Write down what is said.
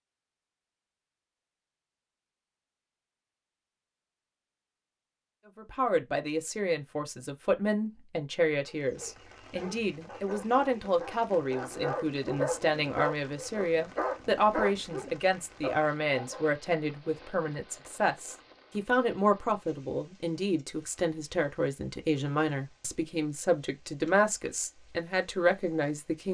Overpowered by the Assyrian forces of footmen and charioteers. Indeed, it was not until cavalry was included in the standing army of Assyria that operations against the Aramaeans were attended with permanent success. He found it more profitable, indeed, to extend his territories into Asia Minor. He became subject to Damascus, and had to recognize the king